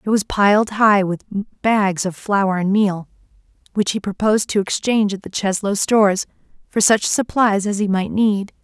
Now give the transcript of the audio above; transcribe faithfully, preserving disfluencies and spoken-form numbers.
It was piled high with bags of flour and meal, which he proposed to exchange at the Cheslow stores for such supplies as he might need.